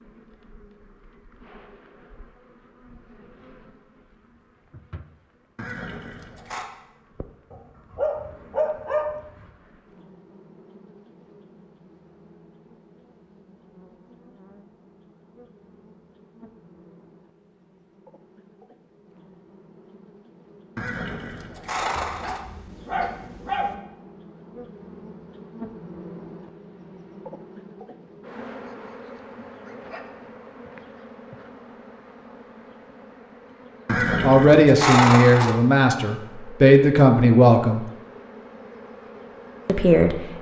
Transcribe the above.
Already assuming the airs of a master, bade the company welcome. Appeared